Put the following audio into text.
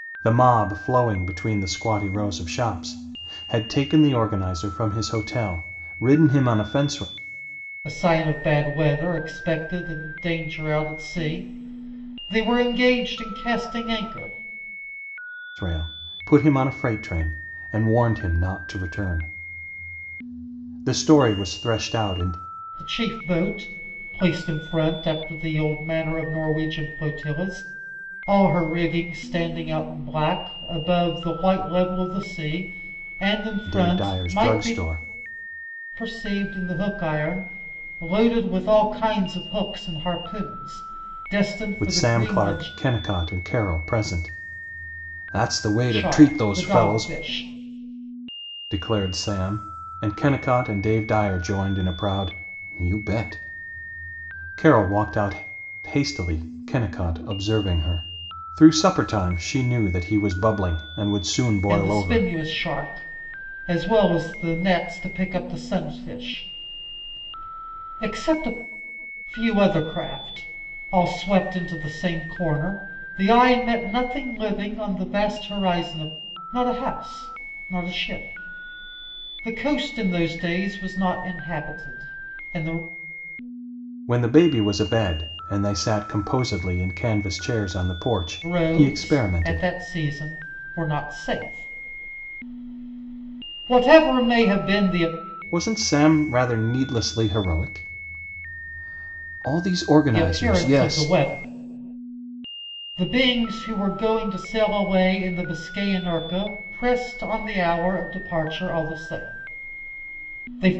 The mob flowing between the squatty rows of shops had taken the organizer from his hotel, ridden him on a fence. A sign of bad weather expected and danger out at sea. They were engaged in casting anchor. Put him on a freight train and warned him not to return. The story was threshed out and the chief boat placed in front after the old manner of Norwegian flotillas, all her rigging standing out in black above the white level of the sea, and in front might be perceived in the hook iron, loaded with all kinds of hooks and harpoons, destined for with Sam Clark, Kennicott, and Carroll present. "That's the way to treat those fellows," declared Sam, and Kennicott and Dave Dyer joined in a proud, "You bet." Carroll walked out hastily, Kennicott observing her. Through supper time she knew that he was bubbling and would soon boil over. And the spinous shark, as well as the nets to pick up the sunfish. Except a few other craft, all swept into the same corner, the eye met nothing living on the vast horizon of not a house, not a ship. The coast in those days was not inhabited, and when the baby was abed and they sat composedly in canvas chairs on the porch, he experimented. At that season were not safe. Whatever may have been wasn't Sam rather needlessly heroic? All these organizers, yes. The beings who were going to sail away in the Biscayan Urca pressed on the hour of departure all the same. They